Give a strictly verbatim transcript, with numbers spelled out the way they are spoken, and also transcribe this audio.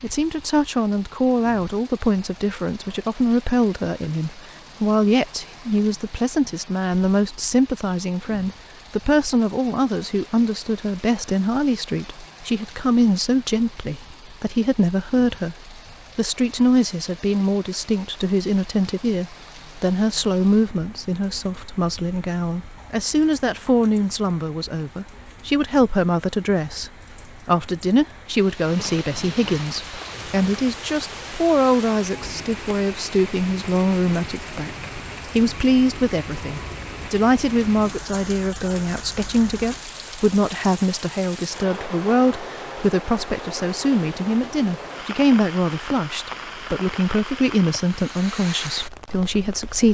It seemed to touch on and call out all the points of difference which had often repelled her in him, while yet he was the pleasantest man, the most sympathizing friend, the person of all others who understood her best in Harley Street. She had come in so gently that he had never heard her. The street noises had been more distinct to his inattentive ear than her slow movements in her soft muslin gown. As soon as that forenoon slumber was over, she would help her mother to dress. After dinner she would go and see Bessie Higgins, and it is just poor old Isaac's stiff way of stooping his long rheumatic back. He was pleased with everything, delighted with Margaret's idea of going out sketching together, would not have Mister Hale disturbed for the world with the prospect of so soon meeting him at dinner. She came back rather flushed, but looking perfectly innocent and unconscious, till she had succeeded